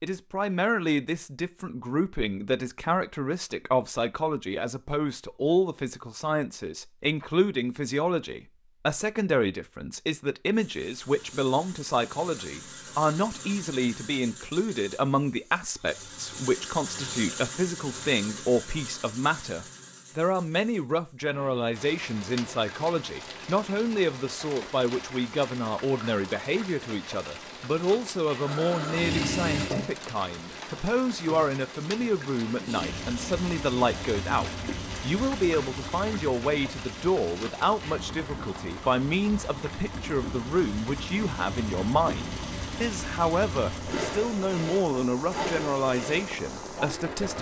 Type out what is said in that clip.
It is primarily this different grouping that is characteristic of psychology as opposed to all the physical sciences, including physiology. A secondary difference is that images which belong to psychology are not easily to be included among the aspects which constitute a physical thing or piece of matter. There are many rough generalizations in psychology, not only of the sort by which we govern our ordinary behavior to each other, but also of a more nearly scientific kind. Suppose you are in a familiar room at night and suddenly the light goes out. You will be able to find your way to the door without much difficulty by means of the picture of the room which you have in your mind. It is, however, still no more than a rough generalization, a statistical